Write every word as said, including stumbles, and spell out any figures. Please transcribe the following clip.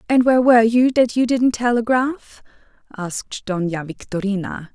"And where were you that you didn't telegraph?" asked Doña Victorina.